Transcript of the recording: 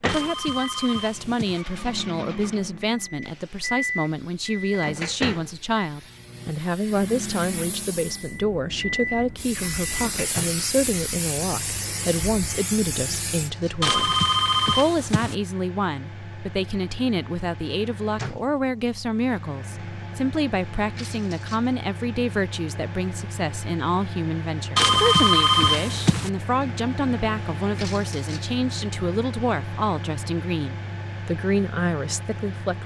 Perhaps he wants to invest money in professional or business advancement at the precise moment when she realizes she wants a child. And having by this time reached the basement door, she took out a key from her pocket and, inserting it in the lock, at once admitted us into the dwelling. The goal is not easily won, but they can attain it without the aid of luck or rare gifts or miracles, simply by practicing the common everyday virtues that bring success in all human venture. Certainly, if you wish. And the frog jumped on the back of one of the horses and changed into a little dwarf all dressed in green. The green iris thickly flecked